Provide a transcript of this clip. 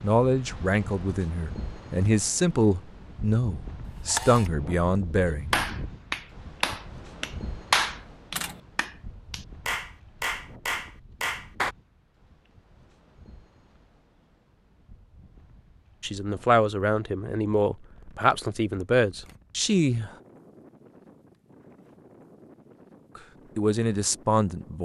Knowledge rankled within her, and his simple no stung her beyond bearing. And the flowers around him anymore, perhaps not even the birds. He was in a despondent voice.